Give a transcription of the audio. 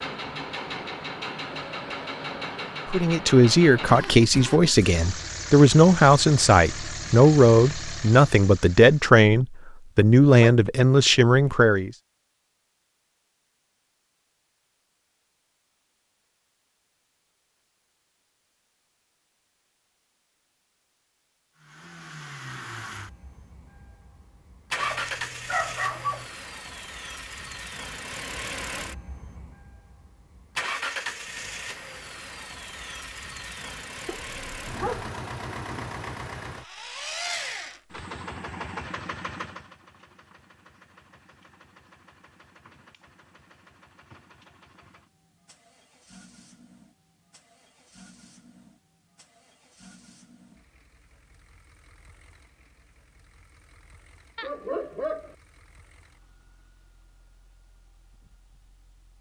Putting it to his ear caught Casey's voice again. There was no house in sight, no road, nothing but the dead train, the new land of endless shimmering prairies.